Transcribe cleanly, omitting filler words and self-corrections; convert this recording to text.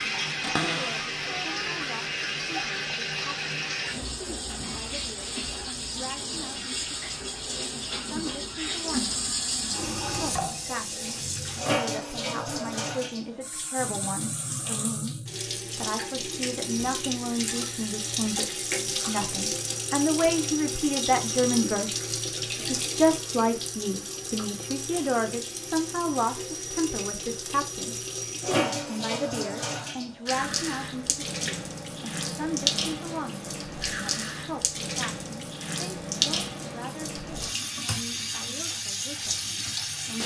Is a terrible one for me, but I foresee that nothing will induce me to change it. Nothing. And the way he repeated that German verse, "It's just like you." Dmitri Fyodorovich somehow lost his temper with this captain, seized him by the beard, and dragged him out into the street, and some distance along it, having told the captain, things were rather thick, and I looked at him.